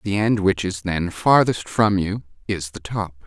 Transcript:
The end which is then farthest from you is the top.